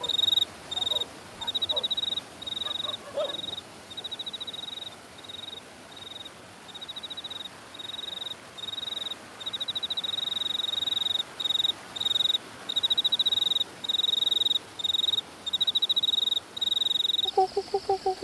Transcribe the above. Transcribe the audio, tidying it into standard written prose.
(no speech)